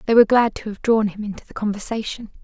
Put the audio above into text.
They were glad to have drawn him into the conversation.